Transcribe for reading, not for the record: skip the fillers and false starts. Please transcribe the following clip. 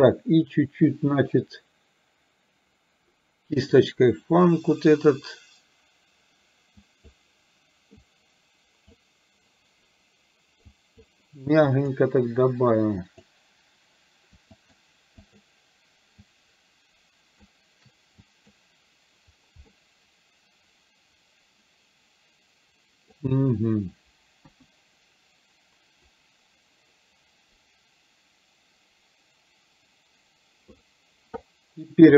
Так, и чуть-чуть, значит, кисточкой фланг вот этот. Мягенько так добавим. Угу. Теперь